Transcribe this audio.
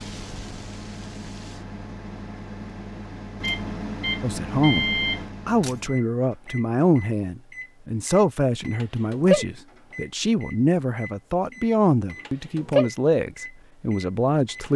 Close at home, I will train her up to my own hand, and so fashion her to my wishes that she will never have a thought beyond them. To keep on his legs, and was obliged to